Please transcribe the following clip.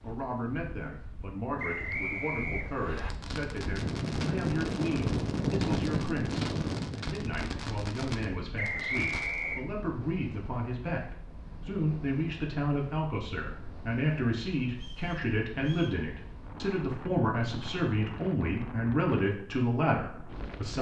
A robber met them, but Margaret, with wonderful courage, said to him, "I am your queen. This is your prince." At midnight, while the young man was fast asleep, the leper breathed upon his back. Soon they reached the town of Alcocer, and after a siege, captured it and lived in it. Considered the former as subservient only and relative to the latter.